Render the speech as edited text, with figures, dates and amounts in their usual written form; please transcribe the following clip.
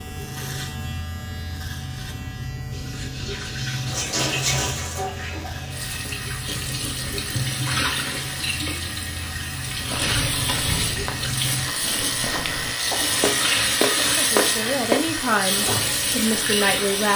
At any time, should Mr. Knightley